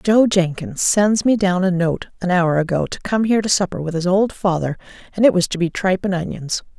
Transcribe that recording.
Joe Jenkins sends me down a note an hour ago to come here to supper with his old father, and it was to be tripe and onions.